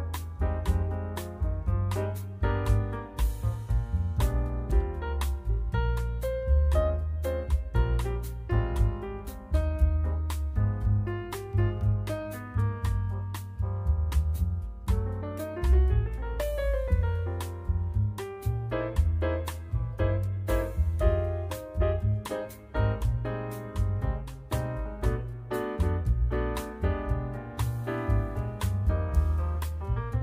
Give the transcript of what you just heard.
(no speech)